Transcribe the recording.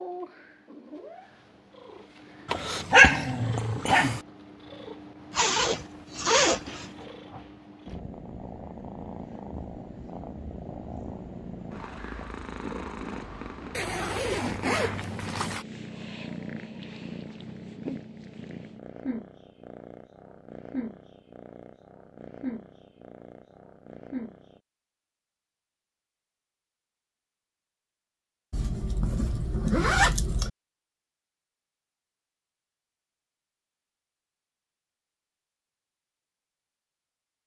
(no speech)